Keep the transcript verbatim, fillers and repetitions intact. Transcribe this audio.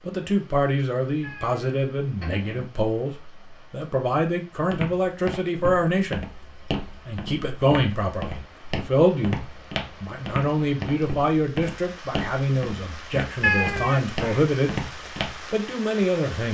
but the two parties are the positive and negative poles that provide the current of electricity for our nation and keep it going properly. Phil, you might not only beautify your district by having those objectionable signs prohibited, but do many other things